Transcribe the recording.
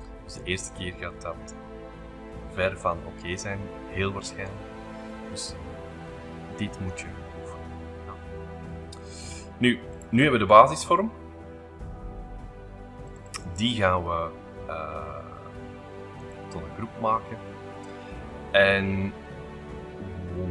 Dus de eerste keer gaat dat ver van oké zijn, heel waarschijnlijk. Dus dit moet je oefenen. Ja. Nu hebben we de basisvorm. Die gaan we tot een groep maken. En